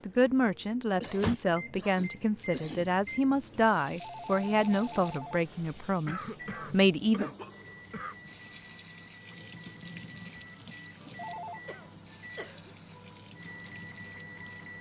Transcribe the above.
The good merchant, left to himself, began to consider that as he must die, for he had no thought of breaking a promise, made even.